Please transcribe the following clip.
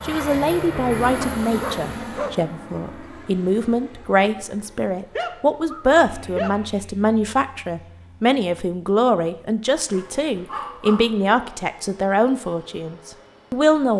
She was a lady by right of nature, she ever thought, in movement, grace and spirit. What was birth to a Manchester manufacturer, many of whom glory, and justly too, in being the architects of their own fortunes? Will North